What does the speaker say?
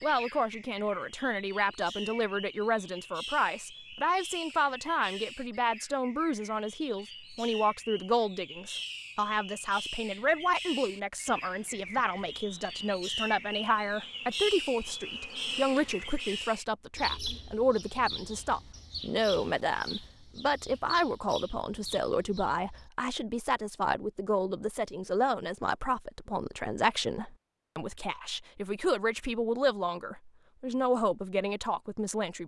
Well, of course, you can't order eternity wrapped up and delivered at your residence for a price, but I've seen Father Time get pretty bad stone bruises on his heels when he walks through the gold diggings. I'll have this house painted red, white, and blue next summer and see if that'll make his Dutch nose turn up any higher. At 34th Street, young Richard quickly thrust up the trap and ordered the cabman to stop. No, madame. But if I were called upon to sell or to buy, I should be satisfied with the gold of the settings alone as my profit upon the transaction. And with cash. If we could, rich people would live longer. There's no hope of getting a talk with Miss Lantry